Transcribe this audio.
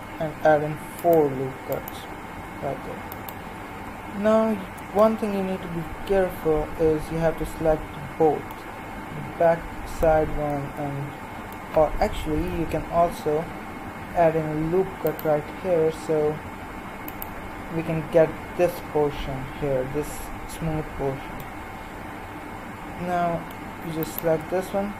and adding 4 loop cuts right there. Now one thing you need to be careful is you have to select both the back side one or actually you can also add in a loop cut right here, so we can get this portion here, this smooth portion. Now you just select this one